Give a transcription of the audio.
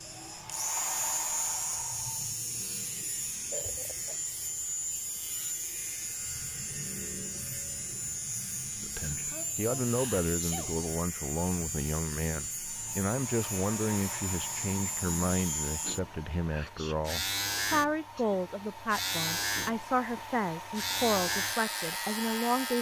He ought to know better than to go to lunch alone with a young man. And I'm just wondering if she has changed her mind and accepted him after all. Carried gold of the platform, I saw her fez and coral reflected as an elongated